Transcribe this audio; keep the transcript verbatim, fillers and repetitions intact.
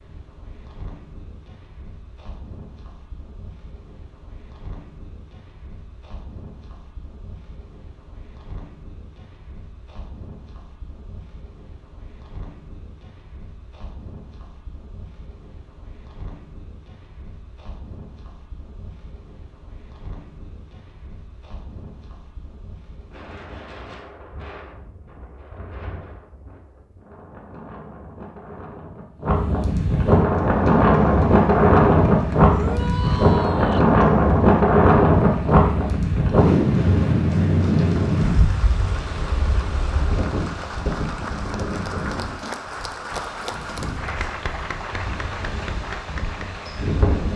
(no speech)